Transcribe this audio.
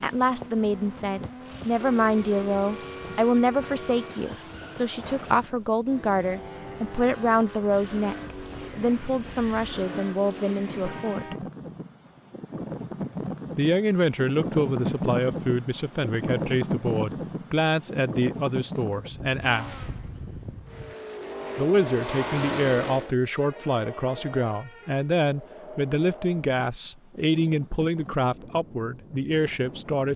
At last the maiden said, "Never mind, dear roe, I will never forsake you." So she took off her golden garter and put it round the roe's neck, then pulled some rushes and wove them into a cord. The young inventor looked over the supply of food Mr. Fenwick had placed aboard, glanced at the other stores, and asked: The WHIZZER taking the air after a short flight across the ground, and then, with the lifting gas aiding in pulling the craft upward, the airship started